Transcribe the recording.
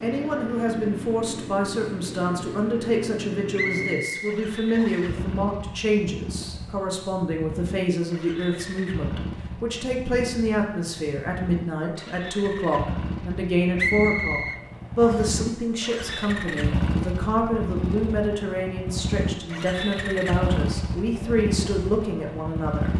Anyone who has been forced by circumstance to undertake such a vigil as this will be familiar with the marked changes corresponding with the phases of the Earth's movement, which take place in the atmosphere at midnight, at 2 o'clock, and again at 4 o'clock. Above the sleeping ship's company, the carpet of the blue Mediterranean stretched indefinitely about us. We three stood looking at one another,